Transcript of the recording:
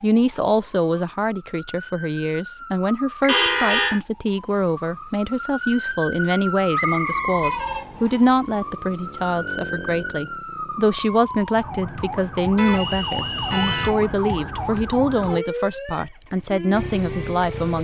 Eunice also was a hardy creature for her years, and when her first fright and fatigue were over, made herself useful in many ways among the squaws, who did not let the pretty child suffer greatly, though she was neglected because they knew no better, and the story believed, for he told only the first part, and said nothing of his life among